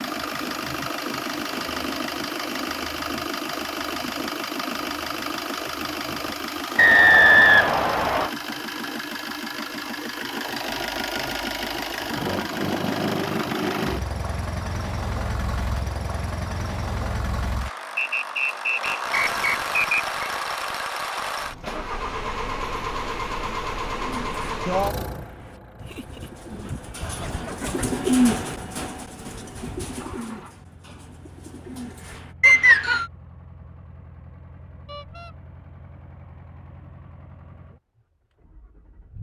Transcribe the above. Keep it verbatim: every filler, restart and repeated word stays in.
(no speech)